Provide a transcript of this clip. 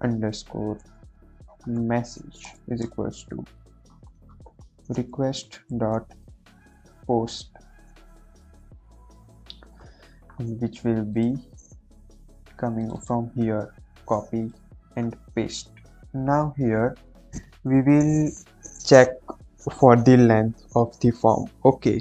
underscore message is equals to request dot post, which will be coming from here. Copy and paste. Now here we will check for the length of the form. Okay,